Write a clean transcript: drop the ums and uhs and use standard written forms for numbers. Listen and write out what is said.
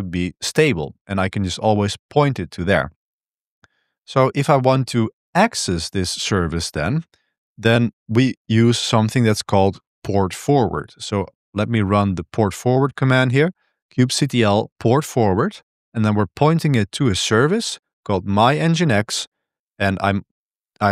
be stable, and I can just always point it to there. So if I want to access this service then we use something that's called port forward. So let me run the port forward command here, kubectl port forward, and then we're pointing it to a service called my Nginx, and I